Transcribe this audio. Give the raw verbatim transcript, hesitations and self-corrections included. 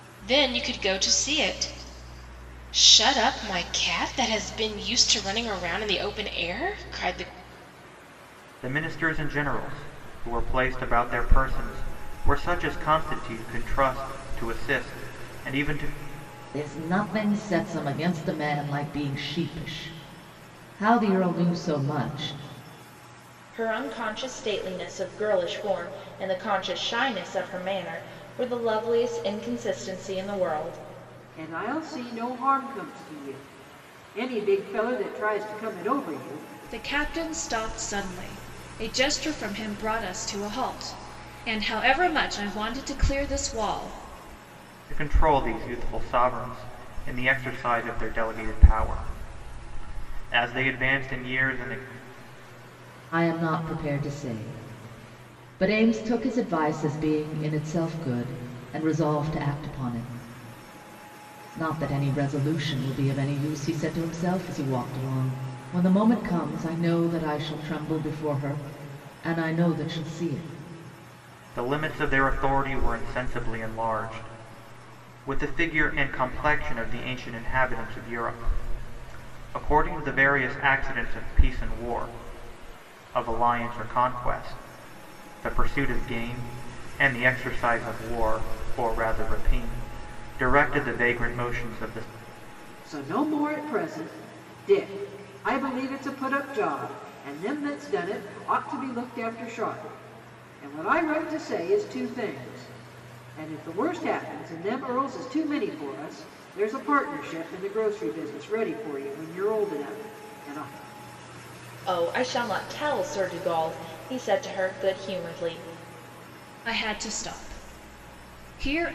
Then you could go to see it." "Shut up my cat that has been used to running around in the open air?" cried the The ministers and generals, who were placed about their persons, were such as Constantine could trust to assist, and even to... "There's nothing sets them against a man like being sheepish. How the Earl knew so much." Her unconscious stateliness of girlish form and the conscious shyness of her manner were the loveliest inconsistency in the world. "And I'll see no harm comes to you. Any big feller that tries to come it over you." The captain stopped suddenly. A gesture from him brought us to a halt, and however much I wanted to clear this wall, to control these youthful sovereigns in the exercise of their delegated power, as they advanced in years and... I am not prepared to say, but Ames took his advice as being in itself good, and resolved to act upon it. "Not that any resolution will be of any use," he said to himself as he walked along. "When the moment comes, I know that I shall tremble before her, and I know that she'll see it." The limits of their authority were insensibly enlarged, with the figure and complexion of the ancient inhabitants of Europe, according to the various accidents of peace and war, of alliance or conquest, the pursuit of gain, and the exercise of war, or rather rapine, directed the vagrant motions of the... "So no more at present. Dick, I believe it's a put-up job, and them that's done it ought to be looked after sharp. And what I write to say is two things. And if the worst happens and them earls is too many for us, there's a partnership in the grocery business ready for you when you're old enough. And I... "Oh, I shall not tell Sir Dugald," he said to her good-humoredly. I had to stop. Here